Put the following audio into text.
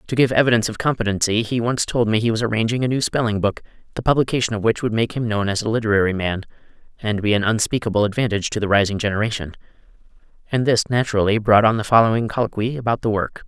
To give evidence of competency, he once told me he was arranging a new spelling book, the publication of which would make him known as a literary man, and be an unspeakable advantage to the rising generation. And this, naturally, brought on the following colloquy about the work.